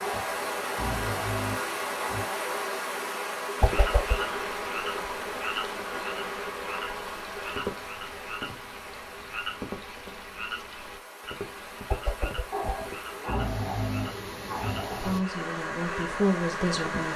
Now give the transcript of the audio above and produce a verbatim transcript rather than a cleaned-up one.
Before was desert land.